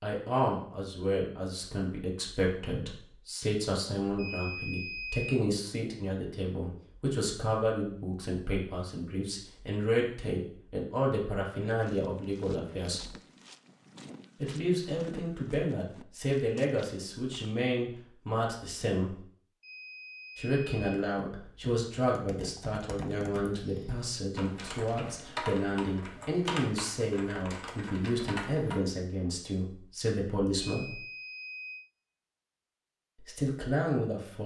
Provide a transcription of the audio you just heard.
I am as well as can be expected, said Sir Simon grumpily, taking his seat near the table, which was covered with books and papers and briefs and red tape and all the paraphernalia of legal affairs. It leaves everything to Bernard, save the legacies which remain much the same. She reckoned aloud. She was dragged by the startled young man to the passage and towards the landing. Anything you say now will be used in evidence against you, said the policeman, still clung with a